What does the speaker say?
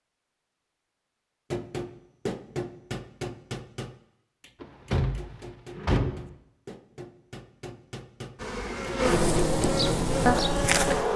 (no speech)